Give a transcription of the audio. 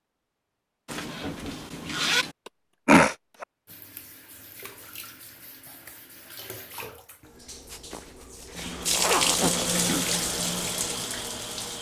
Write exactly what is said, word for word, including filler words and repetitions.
(no speech)